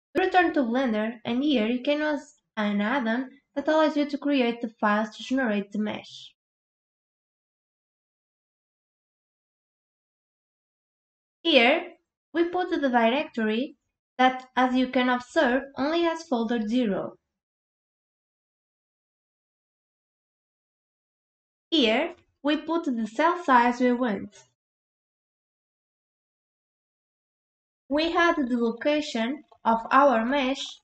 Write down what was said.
To return to Blender, and here you can use an add-on that allows you to create the files to generate the mesh. Here, we put the directory that, as you can observe, only has folder 0. Here, we put the cell size we want. We add the location of our mesh